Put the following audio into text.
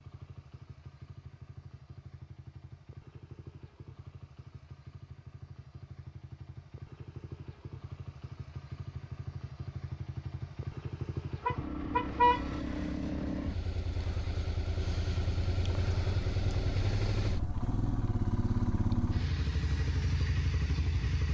(no speech)